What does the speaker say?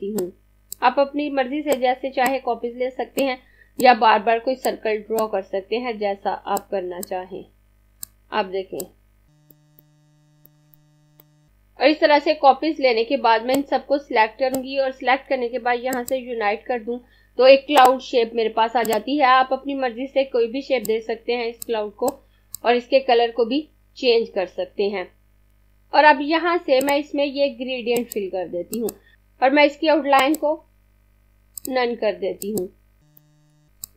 सकती हूँ। आप अपनी मर्जी से जैसे चाहे कॉपीज ले सकते हैं या बार बार कोई सर्कल ड्रॉ कर सकते हैं, जैसा आप करना चाहें। आप देखें, और इस तरह से कॉपीज लेने के बाद मैं इन सबको सिलेक्ट करूंगी और सिलेक्ट करने के बाद यहाँ से यूनाइट कर दूं तो एक क्लाउड शेप मेरे पास आ जाती है। आप अपनी मर्जी से कोई भी शेप दे सकते हैं इस क्लाउड को और इसके कलर को भी चेंज कर सकते हैं। और अब यहाँ से मैं इसमें ये ग्रेडियंट फिल कर देती हूँ और मैं इसकी आउटलाइन को नन कर देती हूँ।